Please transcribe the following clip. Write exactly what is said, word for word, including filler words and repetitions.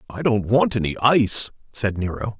"I don't want any ice," said Nero.